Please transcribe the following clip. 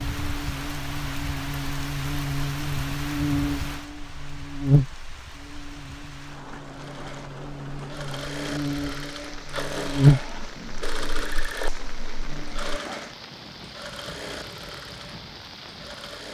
(no speech)